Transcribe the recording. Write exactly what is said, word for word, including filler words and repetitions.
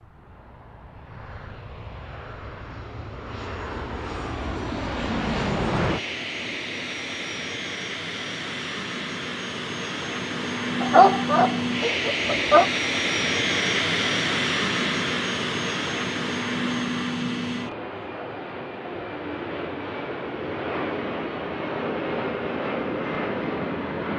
(no speech)